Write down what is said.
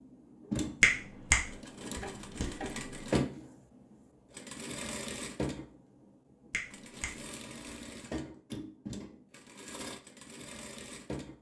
(no speech)